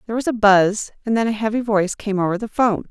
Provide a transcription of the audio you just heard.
There was a buzz, and then a heavy voice came over the phone.